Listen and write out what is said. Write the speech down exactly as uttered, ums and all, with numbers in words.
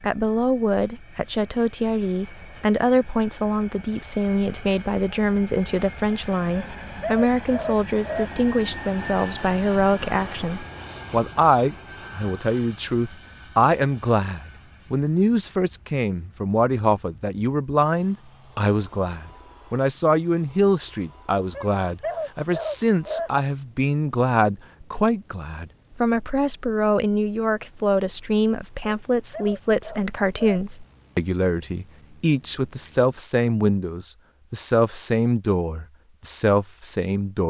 at Belleau Wood, at Château-Thierry, and other points along the deep salient made by the Germans into the French lines, American soldiers distinguished themselves by heroic action. While I, I will tell you the truth, I am glad. When the news first came from Wadi Halfa that you were blind, I was glad. When I saw you in Hill Street, I was glad. Ever since, I have been glad, quite glad. From a press bureau in New York flowed a stream of pamphlets, leaflets, and cartoons. Regularity, each with the self-same windows, the self-same door, the self-same door.